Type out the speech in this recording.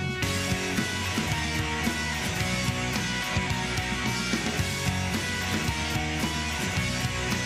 (no speech)